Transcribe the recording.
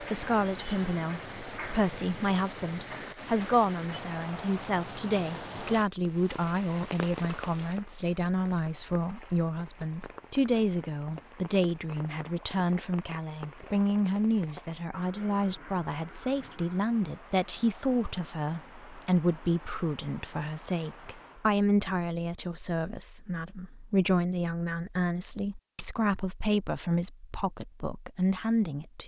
The Scarlet Pimpernel, Percy, my husband, has gone on this errand himself to-day. Gladly would I or any of my comrades lay down our lives for your husband. 2 days ago, the Daydream had returned from Calais, bringing her news that her idolized brother had safely landed, that he thought of her and would be prudent for her sake. I am entirely at your service, madam, rejoined the young man earnestly, a scrap of paper from his pocket-book and handing it to